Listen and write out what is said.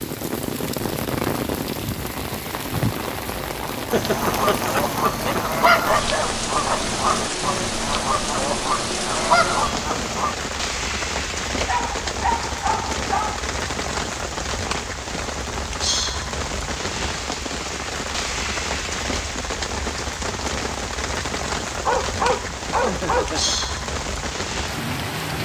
(no speech)